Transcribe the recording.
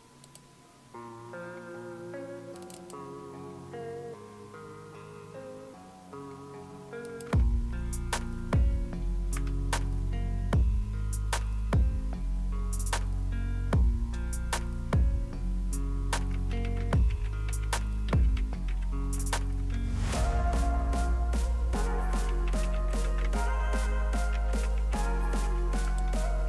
(no speech)